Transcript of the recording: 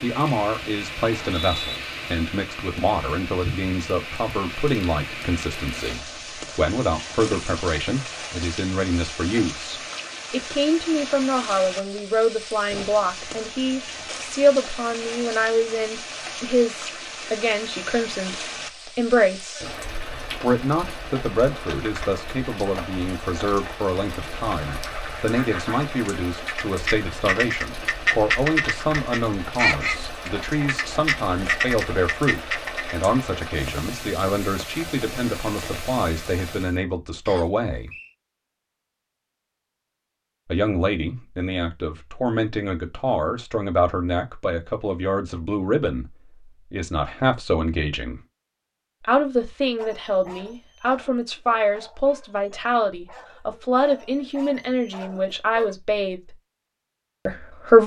The amar is placed in a vessel and mixed with water until it gains a proper pudding-like consistency, when, without further preparation, it is in readiness for use. It came to me from Norhala when we rode the flying block, and he sealed upon me when I was in his, again she crimsoned, embrace. Were it not that the breadfruit is thus capable of being preserved for a length of time, the natives might be reduced to a state of starvation, for owing to some unknown cause, the trees sometimes fail to bear fruit, and on such occasions the islanders chiefly depend upon the supplies they have been enabled to store away. A young lady, in the act of tormenting a guitar strung about her neck by a couple of yards of blue ribbon, is not half so engaging. Out of the thing that held me, out from its fires pulsed vitality, a flood of inhuman energy in which I was bathed. Her